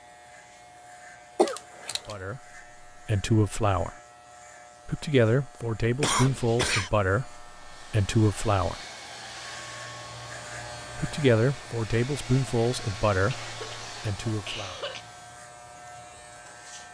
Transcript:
butter, and 2 of flour. Cook together 4 tablespoonfuls of butter and 2 of flour. Cook together 4 tablespoonfuls of butter and 2 of flour.